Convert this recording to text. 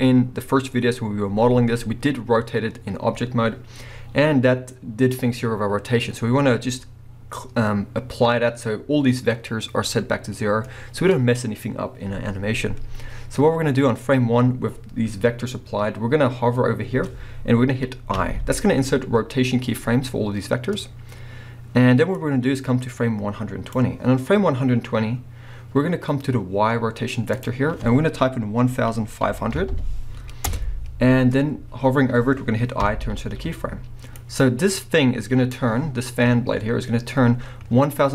in the first videos when we were modeling this, we did rotate it in object mode, and that did things here with our rotation. So we want to just apply that so all these vectors are set back to 0, so we don't mess anything up in our animation. So what we're going to do on frame 1 with these vectors applied, we're going to hover over here and we're going to hit I. That's going to insert rotation keyframes for all of these vectors. And then what we're going to do is come to frame 120. And on frame 120, we're going to come to the Y rotation vector here, and we're going to type in 1500. And then hovering over it, we're going to hit I to insert a keyframe. So this thing is going to turn, this fan blade here is going to turn 1500